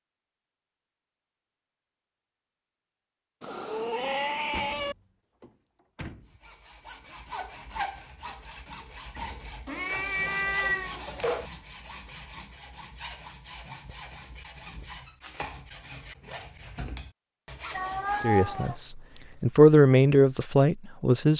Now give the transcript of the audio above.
seriousness, and for the remainder of the flight was his